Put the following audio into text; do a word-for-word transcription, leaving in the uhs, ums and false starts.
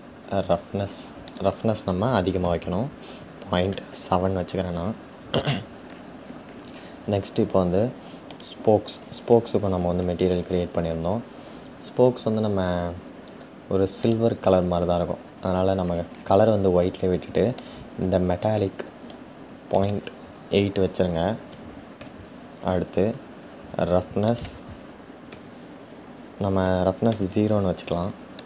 Roughness roughness நம்ம அதிகமாக வைக்கணும். Point seven வச்சுக்கிறேன்னா. நெக்ஸ்ட் இப்போ வந்து ஸ்போக்ஸ் ஸ்போக்ஸுக்கும் நம்ம வந்து மெட்டீரியல் க்ரியேட் பண்ணியிருந்தோம். ஸ்போக்ஸ் வந்து நம்ம ஒரு சில்வர் கலர் மாதிரி தான் இருக்கும். அதனால் நம்ம கலர் வந்து ஒயிட்லேயே விட்டுட்டு இந்த மெட்டாலிக் பாயிண்ட் எயிட் வச்சுருங்க. அடுத்து ரஃப்னஸ் நம்ம ரஃப்னஸ் ஜீரோன்னு வச்சுக்கலாம்.